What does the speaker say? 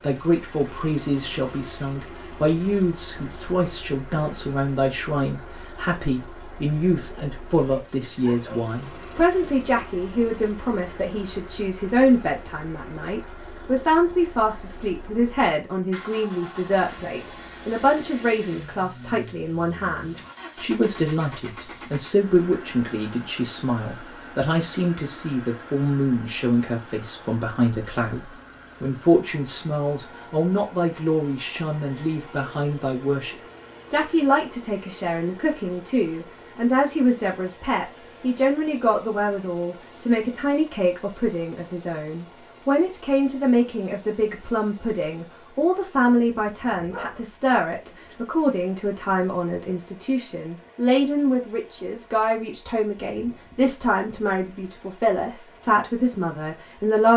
Thy grateful praises shall be sung by youths who thrice shall dance around thy shrine, happy in youth and full of this year's wine. Presently Jackie, who had been promised that he should choose his own bedtime that night, was found to be fast asleep with his head on his green leaf dessert plate and a bunch of raisins clasped tightly in one hand. She was delighted, and so bewitchingly did she smile that I seemed to see the full moon showing her face from behind a cloud. When fortune smiles, I'll not thy glory shun and leave behind thy worship. Jackie liked to take a share in the cooking too, and as he was Deborah's pet, he generally got the wherewithal to make a tiny cake or pudding of his own. When it came to the making of the big plum pudding, all the family by turns had to stir it, according to a time-honoured institution. Laden with riches, Guy reached home again, this time to marry the beautiful Phyllis, sat with his mother in the large